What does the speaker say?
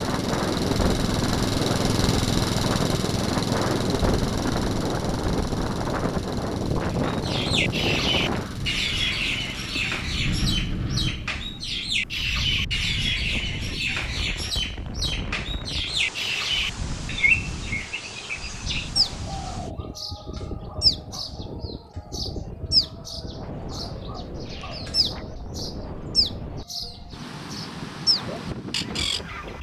(no speech)